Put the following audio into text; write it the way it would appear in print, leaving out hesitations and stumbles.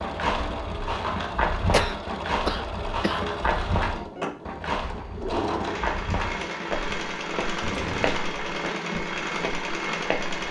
(no speech)